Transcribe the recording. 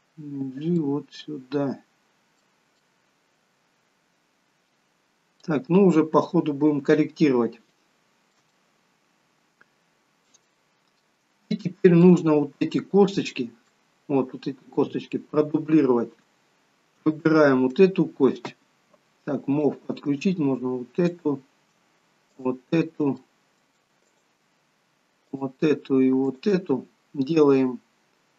Иди вот сюда. Так, ну уже по ходу будем корректировать. И теперь нужно вот эти косточки, вот эти косточки продублировать. Выбираем вот эту кость. Так, мов подключить можно вот эту и вот эту. Делаем